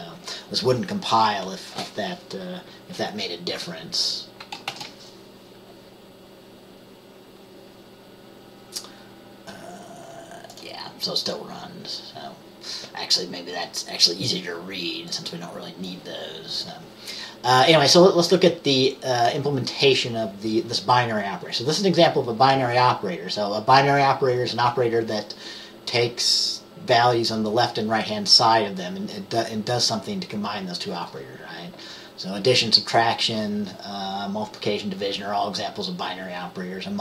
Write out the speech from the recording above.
this wouldn't compile if that made a difference. Yeah, so it still runs. So actually, maybe that's actually easier to read since we don't really need those. Anyway, so let's look at the implementation of this binary operator. So this is an example of a binary operator. So a binary operator is an operator that takes values on the left and right-hand side of them and does something to combine those two operators, right? So addition, subtraction, multiplication, division are all examples of binary operators.